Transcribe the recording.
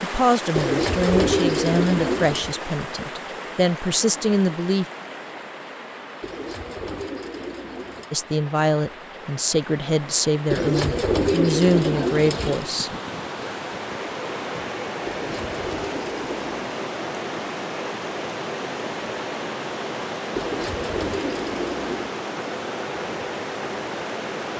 He paused a moment, during which he examined afresh his penitent. Then, persisting in the belief the inviolate and sacred head to save their own, he resumed in a grave voice: